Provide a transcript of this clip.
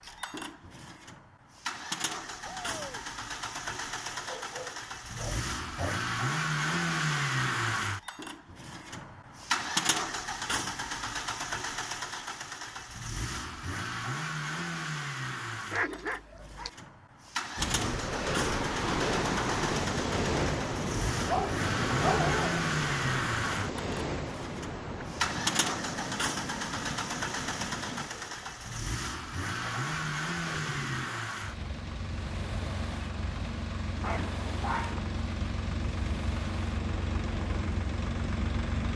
(no speech)